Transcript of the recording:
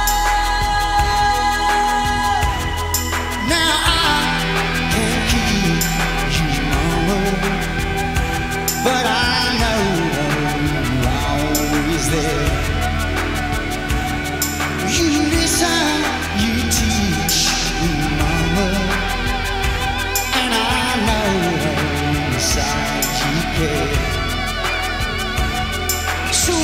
But I know you're always there. You listen, you teach me, mama, and I know inside you care.